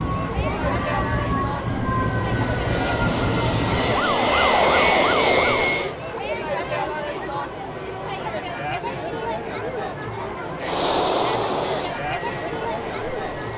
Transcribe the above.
(no speech)